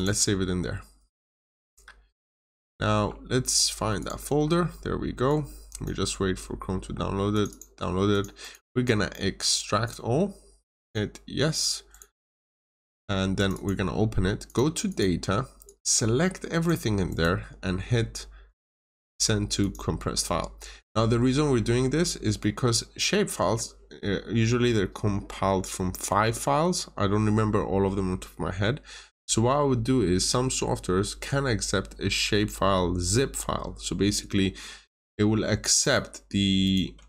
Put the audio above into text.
Let's save it in there. Now let's find that folder. There we go. We just wait for Chrome to download it. We're gonna extract all, hit yes, and then we're gonna open it, go to data, select everything in there and hit send to compressed file. Now the reason we're doing this is because shapefiles, usually they're compiled from 5 files. I don't remember all of them on top of my head. So what I would do is some softwares can accept a shapefile zip file. So basically it will accept the